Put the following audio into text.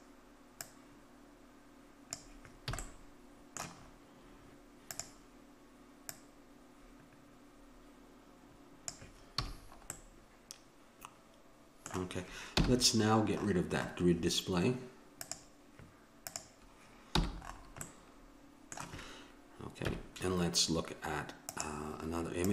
Okay, let's now get rid of that grid display. Okay, and let's look at another image.